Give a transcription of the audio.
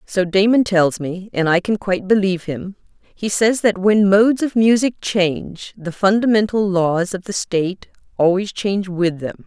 So Damon tells me, and I can quite believe him, he says that when modes of music change, the fundamental laws of the state always change with them.